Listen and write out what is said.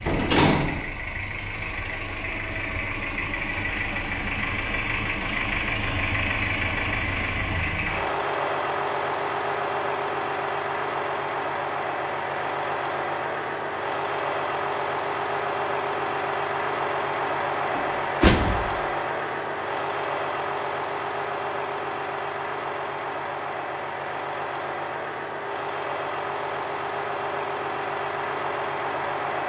(no speech)